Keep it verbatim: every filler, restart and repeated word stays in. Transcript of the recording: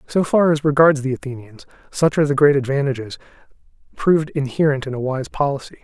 So far as regards the Athenians, such are the great advantages proved inherent in a wise policy.